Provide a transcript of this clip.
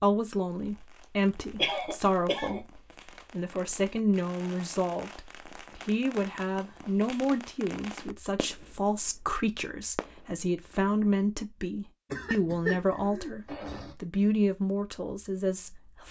All was lonely, empty, sorrowful, and for a second Gnome resolved he would have no more dealings with such false creatures as he had found men to be. "You will never alter. The beauty of mortals is as